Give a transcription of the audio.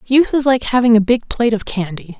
Youth is like having a big plate of candy.